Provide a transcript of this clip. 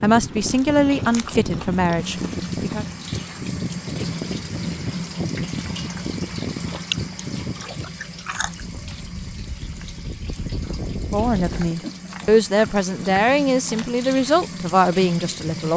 I must be singularly unfitted for marriage, because born of me. Those their present daring is simply the result of our being just a little